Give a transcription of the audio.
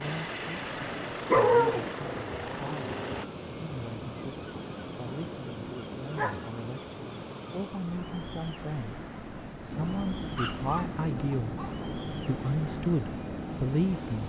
Or by meeting some friend, someone with high ideals, who understood, believed in